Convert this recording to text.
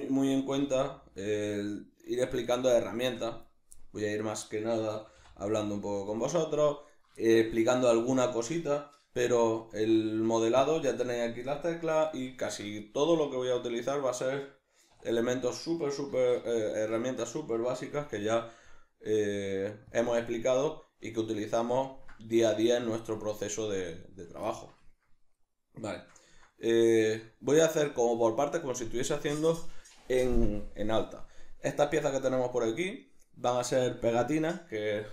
muy en cuenta ir explicando herramientas. Voy a ir más que nada hablando un poco con vosotros, explicando alguna cosita, pero el modelado ya tenéis aquí las teclas y casi todo lo que voy a utilizar va a ser elementos herramientas súper básicas que ya hemos explicado y que utilizamos día a día en nuestro proceso de trabajo. Vale. Voy a hacer como por partes, como si estuviese haciendo en alta. Estas piezas que tenemos por aquí van a ser pegatinas que